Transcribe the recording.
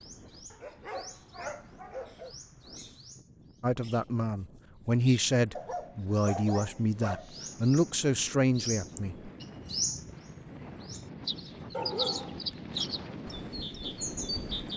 Sight of that man, when he said, "Why do you ask me that?" and looked so strangely at me.